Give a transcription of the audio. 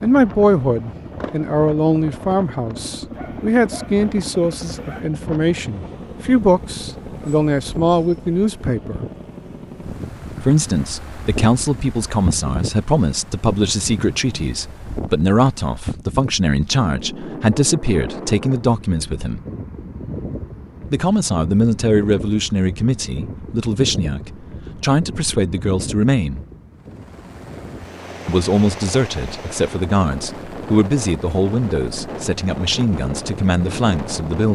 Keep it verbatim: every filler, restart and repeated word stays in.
In my boyhood, in our lonely farmhouse, we had scanty sources of information, few books, and only a small weekly newspaper. For instance, the Council of People's Commissars had promised to publish the secret treaties, but Neratov, the functionary in charge, had disappeared, taking the documents with him. The Commissar of the Military Revolutionary Committee, Little Vishniak, tried to persuade the girls to remain. It was almost deserted except for the guards, who were busy at the hall windows, setting up machine guns to command the flanks of the building.